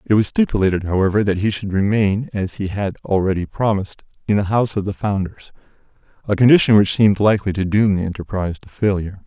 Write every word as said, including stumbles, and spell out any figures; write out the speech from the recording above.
It was stipulated, however, that he should remain, as he had already promised, in the house of the founders, a condition which seemed likely to doom the enterprise to failure.